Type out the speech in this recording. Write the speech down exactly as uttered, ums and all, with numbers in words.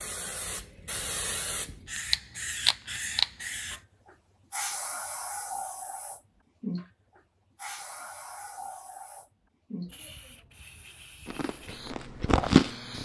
(no speech)